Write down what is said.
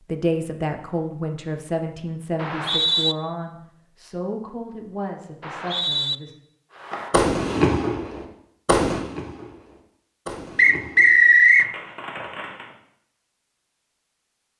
The days of that cold winter of 1776 wore on. So cold it was that the suffering of his...